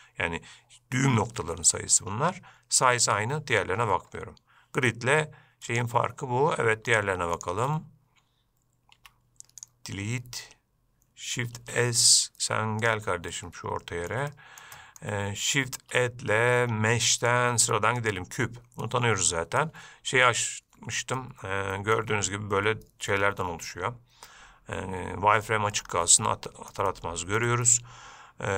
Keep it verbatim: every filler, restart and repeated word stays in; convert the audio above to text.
Yani düğüm noktaların sayısı bunlar. Size aynı, diğerlerine bakmıyorum. Grid ile şeyin farkı bu. Evet, diğerlerine bakalım. Delete. Shift S. Sen gel kardeşim şu orta yere. Ee, Shift Add ile Mesh'ten sıradan gidelim. Küp. Bunu tanıyoruz zaten. Şeyi açmıştım. Ee, gördüğünüz gibi böyle şeylerden oluşuyor. Ee, wireframe açık kalsın. At, atar atmaz görüyoruz.